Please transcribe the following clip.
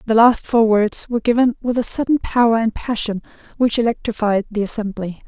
The last 4 words were given with a sudden power and passion which electrified the assembly.